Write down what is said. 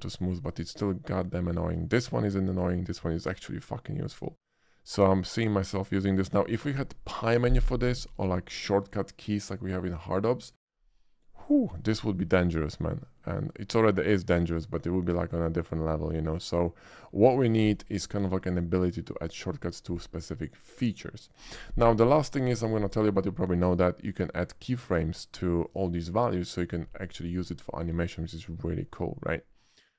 smooth, but it's still goddamn annoying. This one isn't annoying, this one is actually fucking useful. So I'm seeing myself using this. Now, if we had pie menu for this, or like shortcut keys like we have in Hardobs, this would be dangerous, man. And it already is dangerous, but it would be like on a different level, you know. So what we need is kind of like an ability to add shortcuts to specific features. Now, the last thing is I'm going to tell you, but you probably know that you can add keyframes to all these values, so you can actually use it for animation, which is really cool, right?